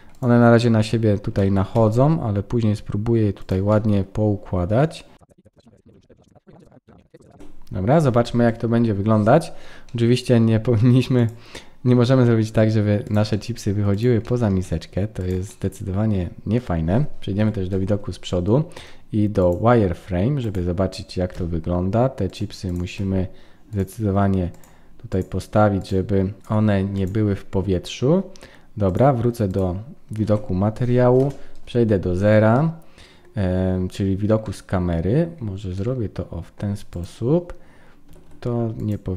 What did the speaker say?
One na razie na siebie tutaj nachodzą, ale później spróbuję je tutaj ładnie poukładać. Dobra, zobaczmy jak to będzie wyglądać. Oczywiście nie możemy zrobić tak, żeby nasze chipsy wychodziły poza miseczkę. To jest zdecydowanie niefajne. Przejdziemy też do widoku z przodu i do wireframe, żeby zobaczyć jak to wygląda. Te chipsy musimy zdecydowanie tutaj postawić, żeby one nie były w powietrzu. Dobra, wrócę do widoku materiału, przejdę do zera, czyli widoku z kamery. Może zrobię to w ten sposób. To nie powinno